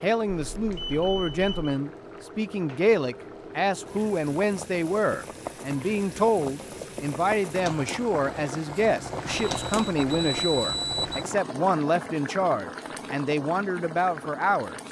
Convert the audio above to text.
Hailing the sloop, the older gentleman, speaking Gaelic, asked who and whence they were, and being told, invited them ashore as his guests. Ship's company went ashore, except one left in charge, and they wandered about for hours.